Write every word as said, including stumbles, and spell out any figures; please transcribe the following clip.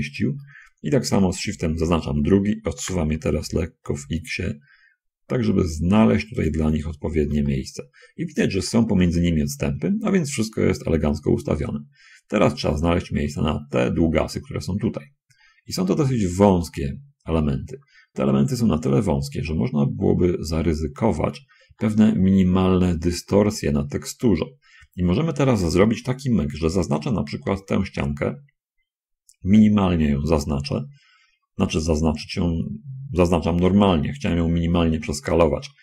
zmieścił. I tak samo z Shiftem zaznaczam drugi i odsuwam je teraz lekko w X-ie, tak żeby znaleźć tutaj dla nich odpowiednie miejsce. I widać, że są pomiędzy nimi odstępy, a więc wszystko jest elegancko ustawione. Teraz trzeba znaleźć miejsce na te długasy, które są tutaj. I są to dosyć wąskie elementy. Te elementy są na tyle wąskie, że można byłoby zaryzykować pewne minimalne dystorsje na teksturze. I możemy teraz zrobić taki myk, że zaznaczę na przykład tę ściankę, minimalnie ją zaznaczę, znaczy zaznaczyć ją, zaznaczam normalnie, chciałem ją minimalnie przeskalować.